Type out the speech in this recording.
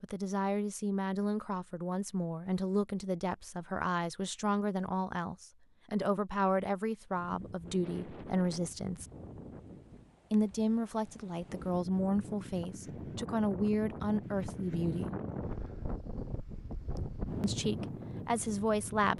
but the desire to see Magdalen Crawford once more and to look into the depths of her eyes was stronger than all else, and overpowered every throb of duty and resistance. In the dim, reflected light, the girl's mournful face took on a weird, unearthly beauty. His cheek, as his voice lapsed